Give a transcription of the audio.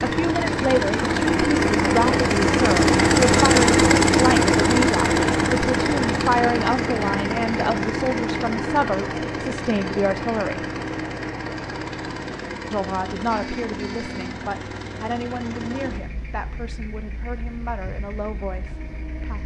A few minutes later, the 2 pieces rapidly served, with firing from the flank of the redoubt. The platoons firing of the line and of the soldiers from the suburbs sustained the artillery. Enjolras did not appear to be listening, but had anyone been near him, that person would have heard him mutter in a low voice,